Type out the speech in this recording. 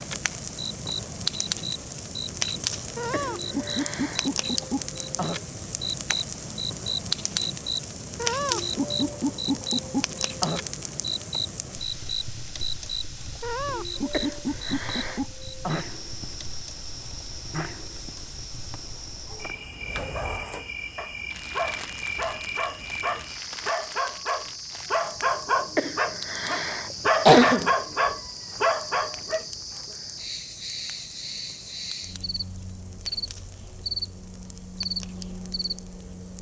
(no speech)